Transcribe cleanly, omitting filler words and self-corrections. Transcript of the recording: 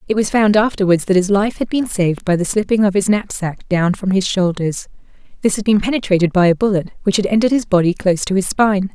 It was found afterwards that his life had been saved by the slipping of his knapsack down from his shoulders. This had been penetrated by a bullet, which had entered his body close to his spine.